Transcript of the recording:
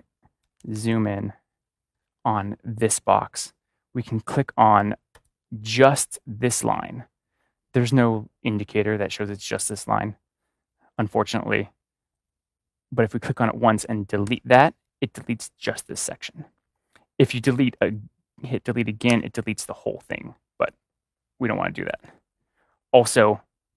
zoom in on this box, we can click on just this line. There's no indicator that shows it's just this line, unfortunately. But if we click on it once and delete that, it deletes just this section. If you hit delete again, it deletes the whole thing, but we don't want to do that. Also,